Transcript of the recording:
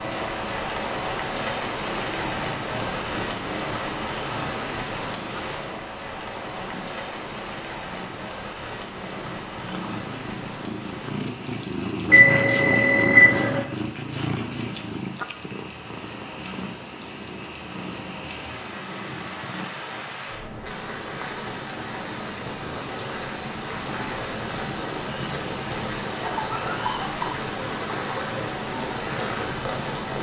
(no speech)